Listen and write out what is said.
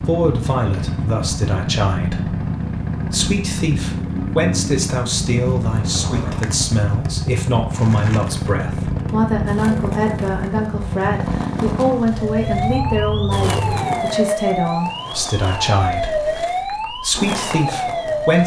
Forward violet, thus did I chide. Sweet thief, whence didst thou steal thy sweet that smells, if not from my love's breath? Mother and Uncle Edgar and Uncle Fred, we all went away and lived their own life, but she stayed on. Thus did I chide. Sweet thief,